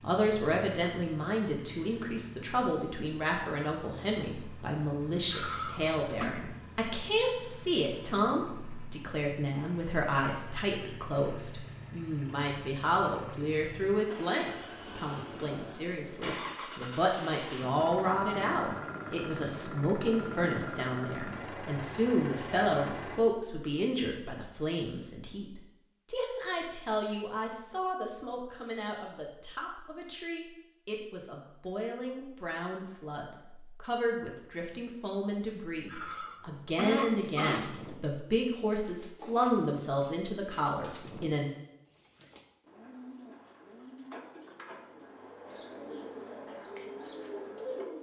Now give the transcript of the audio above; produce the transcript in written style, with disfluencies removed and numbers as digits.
Others were evidently minded to increase the trouble between Raffer and Uncle Henry by malicious tale-bearing. "I can't see it, Tom," declared Nan, with her eyes tightly closed. "Might be hollow clear through its length," Tom explained seriously. "The butt might be all rotted out." It was a smoking furnace down there, and soon the fellow and spokes would be injured by the flames and heat. "Didn't I tell you I saw the smoke coming out of the top of a tree?" It was a boiling brown flood, covered with drifting foam and debris. Again and again, the big horses flung themselves into the collars in an